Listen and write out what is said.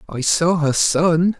I saw her son.